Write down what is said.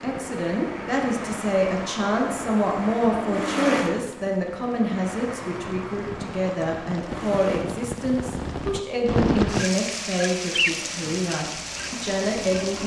Accident, that is to say a chance somewhat more fortuitous than the common hazards which we group together and call existence, pushed Edward into the next stage of his career. Janet Edward